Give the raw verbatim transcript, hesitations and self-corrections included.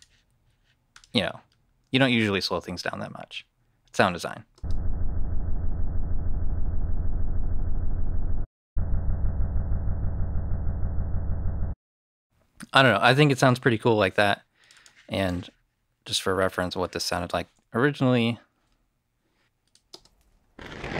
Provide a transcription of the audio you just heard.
you know, you don't usually slow things down that much. Sound design. I don't know. I think it sounds pretty cool like that. And just for reference, what this sounded like originally.